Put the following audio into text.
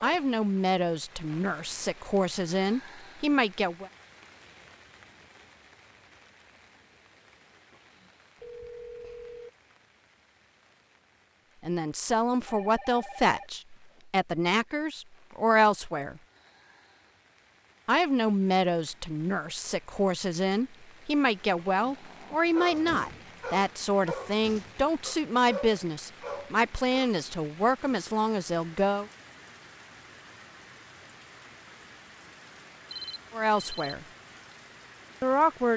I have no meadows to nurse sick horses in. He might get wet. And then sell them for what they'll fetch, at the knackers or elsewhere. I have no meadows to nurse sick horses in. He might get well, or he might not. That sort of thing don't suit my business. My plan is to work them as long as they'll go, or elsewhere. They're awkward.